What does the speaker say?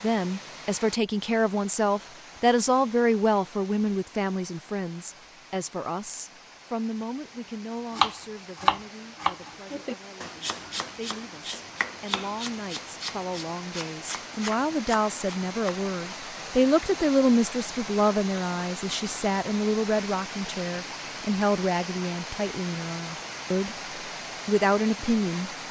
Then, as for taking care of oneself, that is all very well for women with families and friends. As for us, from the moment we can no longer serve the vanity or the pleasure of our lovers, they leave us, and long nights follow long days. And while the dolls said never a word, they looked at their little mistress with love in their eyes as she sat in the little red rocking chair and held Raggedy Ann tightly in her arms. Without an opinion,